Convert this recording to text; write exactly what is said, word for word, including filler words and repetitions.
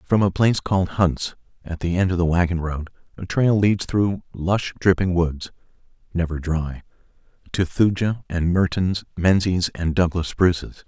From a place called Hunt's, at the end of the wagon road, a trail leads through lush, dripping woods, never dry, to Thuja and Mertens, Menzies, and Douglas spruces.